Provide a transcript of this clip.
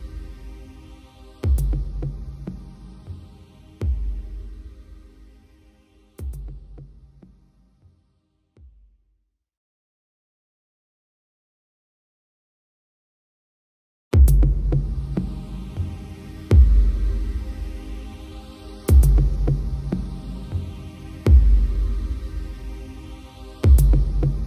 (no speech)